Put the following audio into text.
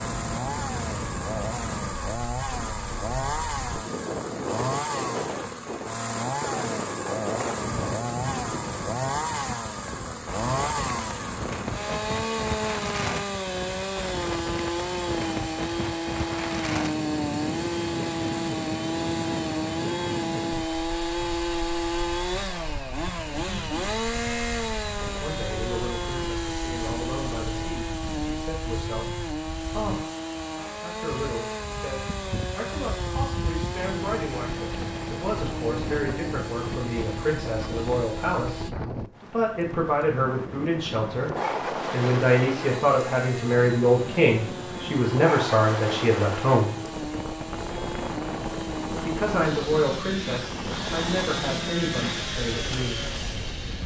One day, in the little princess was sitting all alone by the sea. She said to herself, "Ah!" After a little, she said, "I cannot possibly stand writing like this." It was, of course, very different work from being a princess in a royal palace, but it provided her with food and shelter, and when Dionysia thought of having to marry the old king, she was never sorry that she had left home. Because I am the royal princess, I never have anybody to play with me.